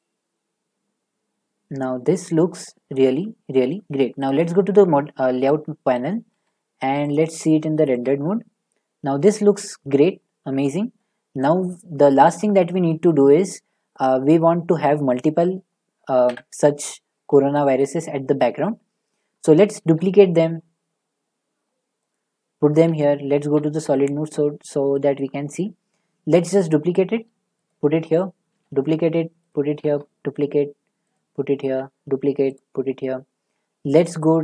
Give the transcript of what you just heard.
Now this looks really great. Now let's go to the layout panel and let's see it in the rendered mode. Now this looks great, amazing. Now the last thing that we need to do is we want to have multiple such coronaviruses at the background. So let's duplicate them, put them here. Let's go to the solid mode so that we can see. Let's just duplicate it, put it here, duplicate it, put it here, duplicate, put it here, duplicate, put it here. Let's go